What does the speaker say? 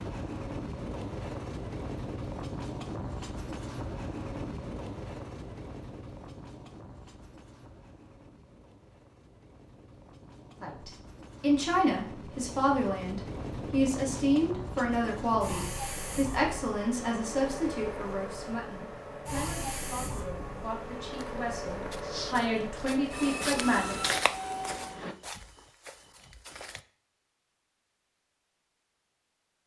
In China, his fatherland, he is esteemed for another quality, his excellence as a substitute for roast mutton. Conqueror bought the cheap vessel, hired 23 pragmatics.